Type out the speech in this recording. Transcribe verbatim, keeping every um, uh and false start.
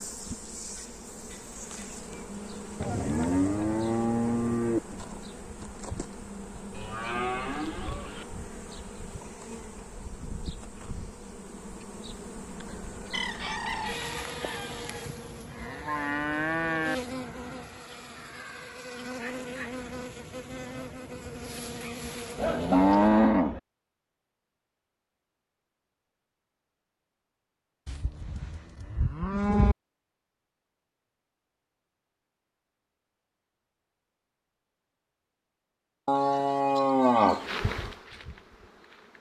Oh.